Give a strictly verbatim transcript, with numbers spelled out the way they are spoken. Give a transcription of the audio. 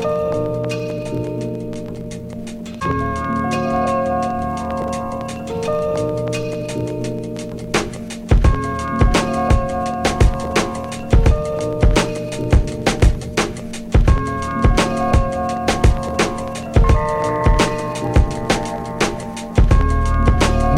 (no speech)